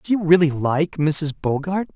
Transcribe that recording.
Do you really like Mrs. Bogart?